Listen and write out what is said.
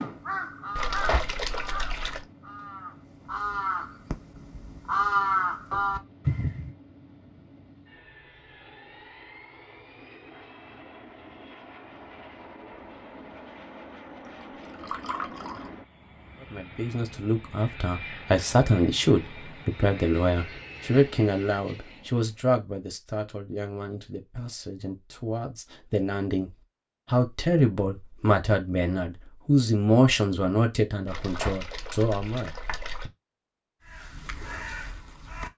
My business to look after. I certainly should, replied the lawyer, shrieking aloud. She was dragged by the startled young man into the passage and towards the landing. How terrible, muttered Bernard, whose emotions were not yet under control. So am I.